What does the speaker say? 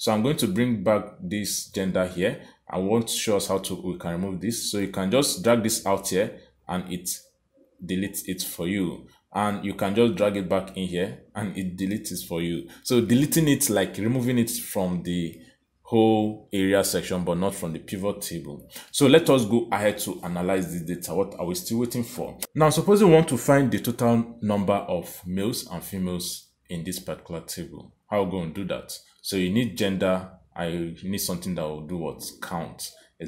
So I'm going to bring back this gender here. I want to show us how we can remove this. So you can just drag this out here and it deletes it for you. And you can just drag it back in here and it deletes it for you. So deleting it like removing it from the whole area section, but not from the pivot table. So let us go ahead to analyze this data. What are we still waiting for? Now, suppose we want to find the total number of males and females in this particular table. How are we going to do that? So you need gender. I need something that will do what? Count.